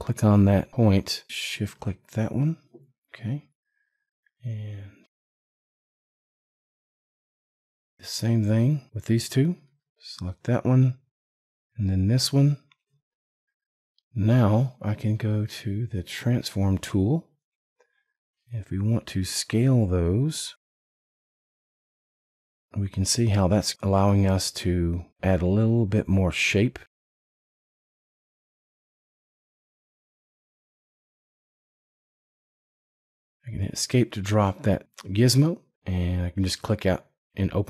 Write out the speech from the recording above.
click on that point, shift click that one. Okay. And the same thing with these two. Select that one and then this one. Now I can go to the transform tool. If we want to scale those, we can see how that's allowing us to add a little bit more shape. I can hit escape to drop that gizmo, and I can just click out and open